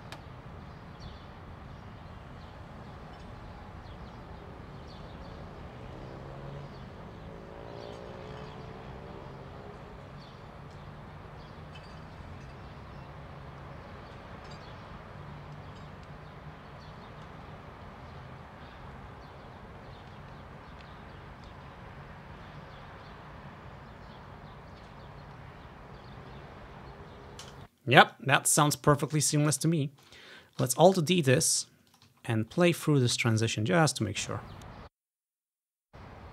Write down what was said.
Yep, that sounds perfectly seamless to me. Let's Alt-D this and play through this transition just to make sure.